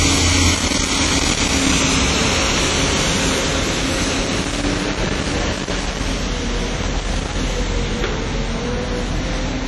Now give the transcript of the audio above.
(no speech)